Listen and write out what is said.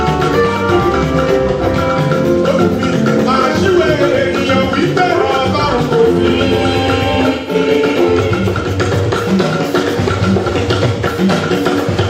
(no speech)